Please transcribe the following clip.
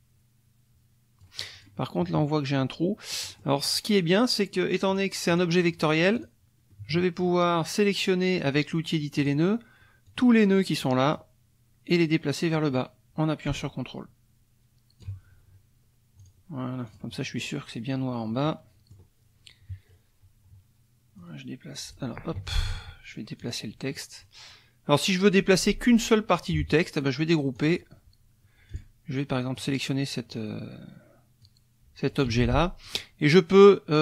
Par contre, là, on voit que j'ai un trou. Alors, ce qui est bien, c'est que, étant donné que c'est un objet vectoriel, je vais pouvoir sélectionner avec l'outil éditer les nœuds, tous les nœuds qui sont là, et les déplacer vers le bas, en appuyant sur CTRL. Voilà, comme ça je suis sûr que c'est bien noir en bas. Voilà, je déplace, alors hop, je vais déplacer le texte. Alors si je veux déplacer qu'une seule partie du texte, je vais dégrouper. Je vais par exemple sélectionner cet objet là, et je peux